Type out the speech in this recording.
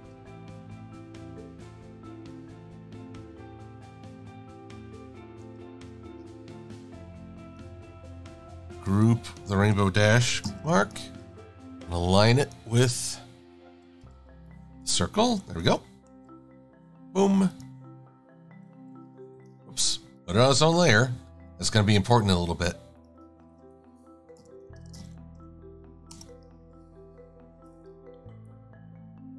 Group the rainbow dash mark and align it with circle. There we go. Boom. Oops. Put it on its own layer. That's going to be important in a little bit.